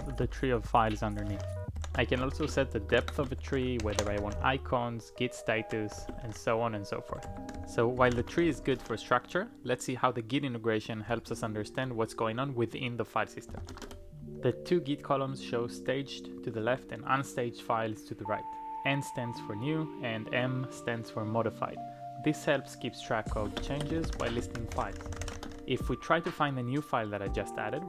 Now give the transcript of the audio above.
the tree of files underneath. I can also set the depth of a tree, whether I want icons, git status, and so on and so forth. So while the tree is good for structure, let's see how the Git integration helps us understand what's going on within the file system. The two Git columns show staged to the left and unstaged files to the right. N stands for new and M stands for modified. This helps keep track of changes while listing files. If we try to find the new file that I just added,